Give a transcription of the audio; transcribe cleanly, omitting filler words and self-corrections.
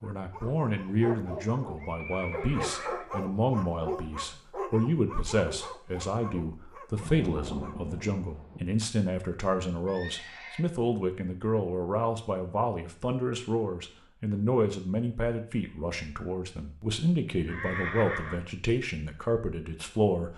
We're not born and reared in the jungle by wild beasts and among wild beasts, or you would possess, as I do, the fatalism of the jungle. An instant after Tarzan arose, Smith Oldwick and the girl were aroused by a volley of thunderous roars and the noise of many padded feet rushing towards them. It was indicated by the wealth of vegetation that carpeted its floor